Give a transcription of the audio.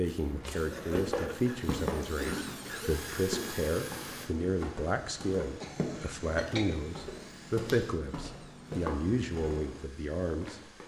taking the characteristic features of his race, the crisp hair, the nearly black skin, the flattened nose, the thick lips, the unusual length of the arms,